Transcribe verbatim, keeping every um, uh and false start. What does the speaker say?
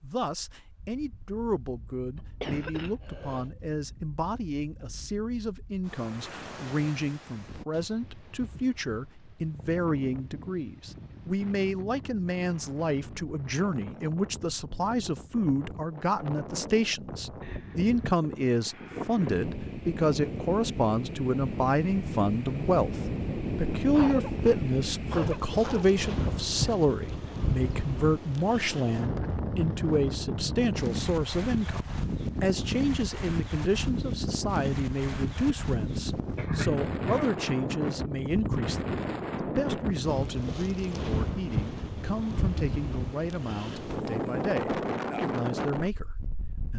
Thus, any durable good may be looked upon as embodying a series of incomes ranging from present to future in varying degrees. We may liken man's life to a journey in which the supplies of food are gotten at the stations. The income is funded because it corresponds to an abiding fund of wealth. Peculiar fitness for the cultivation of celery may convert marshland into a substantial source of income. As changes in the conditions of society may reduce rents, so other changes may increase them. The best results in reading or eating come from taking the right amount day by day. Recognize their maker.